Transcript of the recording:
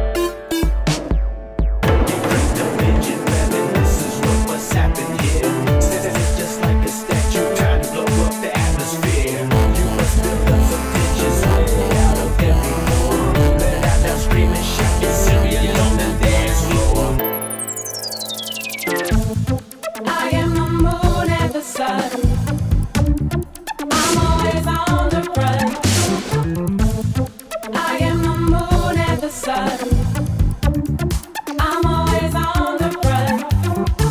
(no speech)